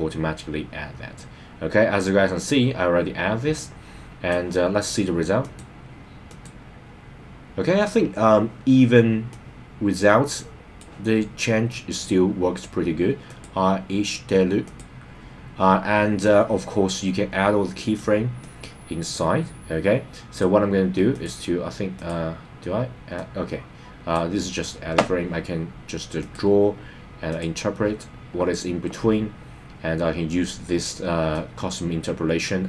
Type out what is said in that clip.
automatically add that. Okay, as you guys can see, I already add this, and let's see the result. Okay, I think even without the change, it still works pretty good. HDLU, and of course you can add all the keyframe inside. Okay, so what I'm going to do is to, I think, do I add? Okay, this is just add frame. I can just draw and interpret what is in between, and I can use this custom interpolation